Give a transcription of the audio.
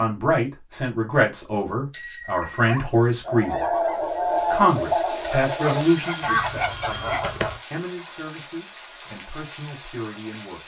John Bright sent regrets over our friend Horace Greeley. Congress passed resolutions respect for eminent services and personal purity in work.